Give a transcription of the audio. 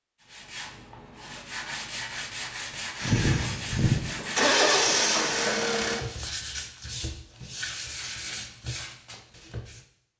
(no speech)